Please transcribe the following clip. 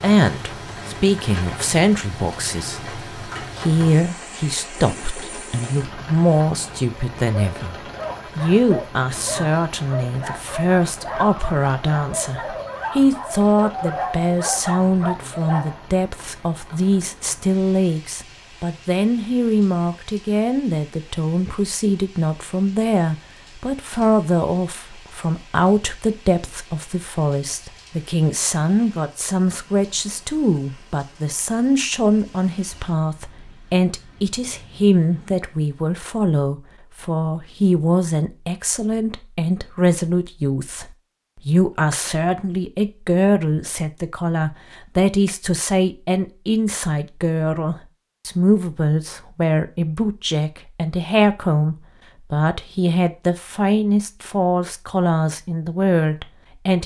And, speaking of sentry boxes, here he stopped and looked more stupid than ever. "You are certainly the first opera dancer." He thought the bell sounded from the depths of these still lakes, but then he remarked again that the tone proceeded not from there, but further off, from out the depths of the forest. The king's son got some scratches too, but the sun shone on his path, and it is him that we will follow, for he was an excellent and resolute youth. "You are certainly a girdle," said the collar, "that is to say, an inside girdle." His movables were a bootjack and a hair comb, but he had the finest false collars in the world, and